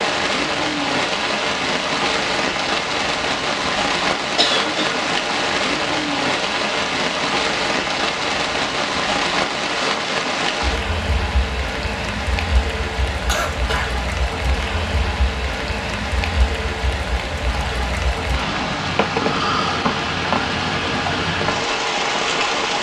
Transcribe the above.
(no speech)